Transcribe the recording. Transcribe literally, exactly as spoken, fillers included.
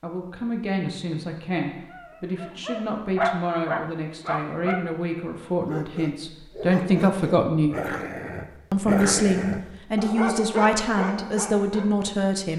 I will come again as soon as I can, but if it should not be tomorrow or the next day, or even a week or a fortnight hence, don't think I've forgotten you. From the sling, and he used his right hand as though it did not hurt him.